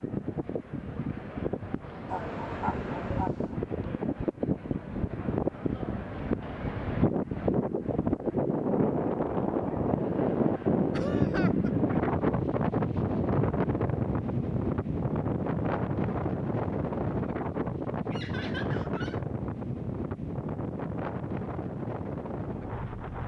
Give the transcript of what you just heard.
(no speech)